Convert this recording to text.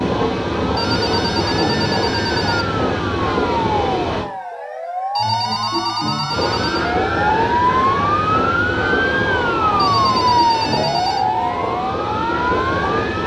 (no speech)